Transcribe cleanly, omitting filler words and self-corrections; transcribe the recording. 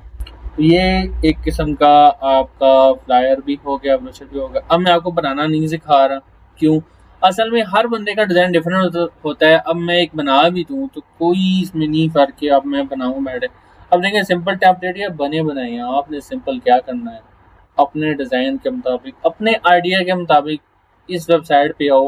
तो ये एक किस्म का आपका फ्लायर भी हो गया, ब्रोशर भी हो गया। अब मैं आपको बनाना नहीं सिखा रहा, क्यों? असल में हर बंदे का डिज़ाइन डिफरेंट होता है। अब मैं एक बना भी दूँ तो कोई इसमें नहीं फ़र्क है। अब मैं बनाऊँ बैठे, अब देखें सिंपल टेम्पलेट या बने बनाए, आपने सिंपल क्या करना है, अपने डिज़ाइन के मुताबिक, अपने आइडिया के मुताबिक इस वेबसाइट पे आओ,